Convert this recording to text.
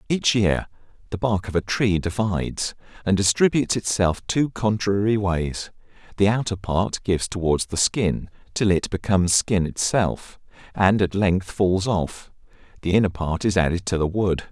Each year, the bark of a tree divides and distributes itself two contrary ways. The outer part gives towards the skin till it becomes skin itself, and at length falls off. The inner part is added to the wood.